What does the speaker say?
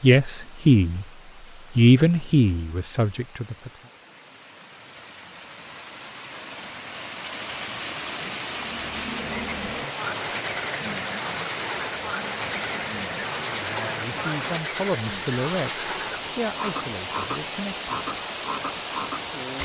Yes, even he was subject to the fatality. You see some columns still erect. They are isolated or connected.